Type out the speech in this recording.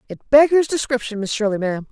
It beggars description, Miss Shirley, ma'am.